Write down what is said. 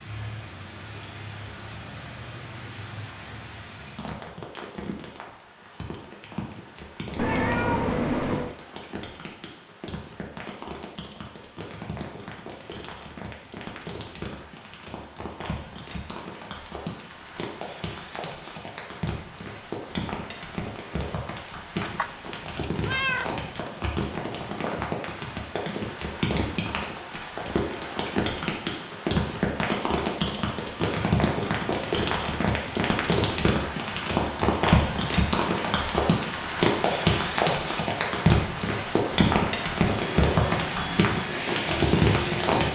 (no speech)